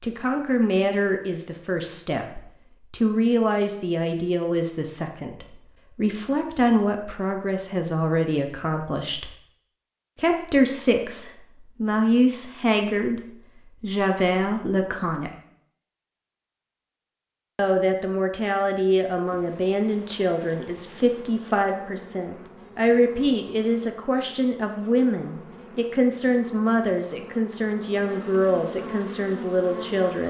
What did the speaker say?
To conquer matter is the first step. To realize the ideal is the second. Reflect on what progress has already accomplished. Chapter 6. Marius Haggard, Javert Laconic. Know that the mortality among abandoned children is 55%. I repeat, it is a question of women. It concerns mothers, it concerns young girls, it concerns little children.